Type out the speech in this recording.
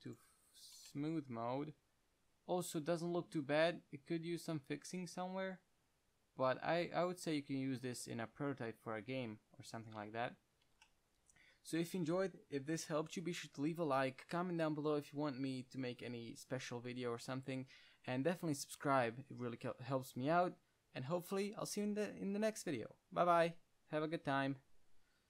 to smooth mode. Also, doesn't look too bad. It could use some fixing somewhere, but I would say you can use this in a prototype for a game or something like that. So if you enjoyed, if this helped you, be sure to leave a like, comment down below if you want me to make any special video or something, and definitely subscribe. It really helps me out, and hopefully I'll see you in the next video. Bye bye, have a good time.